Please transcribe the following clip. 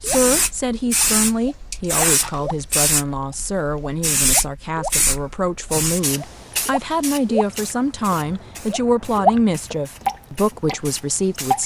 "Sir," said he sternly. He always called his brother-in-law "sir" when he was in a sarcastic or reproachful mood. "I've had an idea for some time that you were plotting mischief." The book, which was received with